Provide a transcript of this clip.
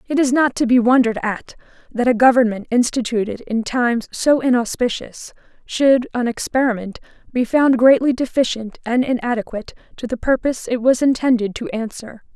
It is not to be wondered at that a government instituted in times so inauspicious should, on experiment, be found greatly deficient and inadequate to the purpose it was intended to answer.